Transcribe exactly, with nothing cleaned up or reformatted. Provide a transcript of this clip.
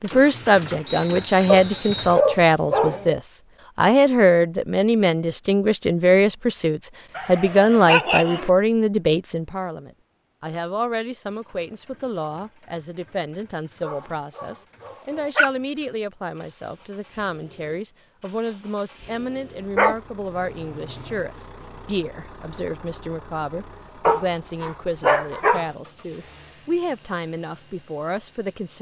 The first subject on which I had to consult Traddles was this. I had heard that many men distinguished in various pursuits had begun life by reporting the debates in Parliament. I have already some acquaintance with the law, as a defendant on civil process, and I shall immediately apply myself to the commentaries of one of the most eminent and remarkable of our English jurists. "Dear," observed Mister Micawber, glancing inquisitively at Traddles too, "we have time enough before us for the consideration